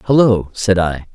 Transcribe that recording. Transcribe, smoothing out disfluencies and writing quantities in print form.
"Hello," said I.